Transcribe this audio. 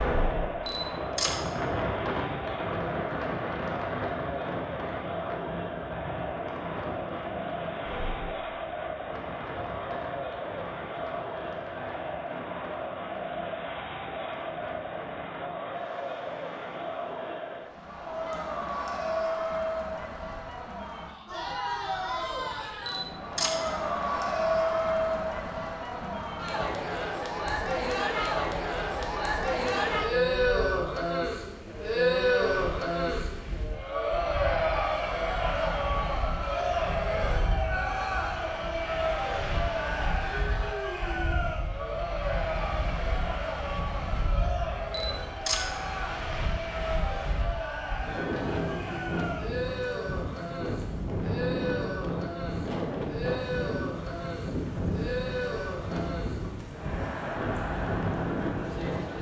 (no speech)